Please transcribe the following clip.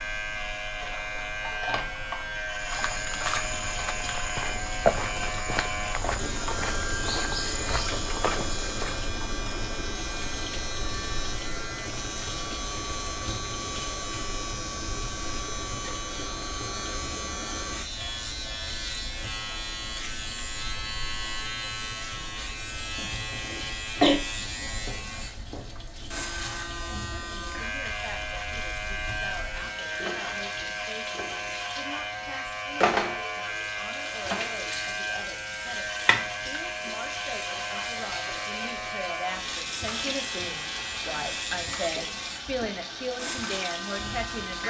Certainly, and here's that repeated sweet and sour apple without making faces did not cast anyone on honor or ability of the other competitors. Felix marched over and surrounded the meat trailed Ashton. "Sent you to see me?" "Right," I said, feeling that Felix and Dan were catching a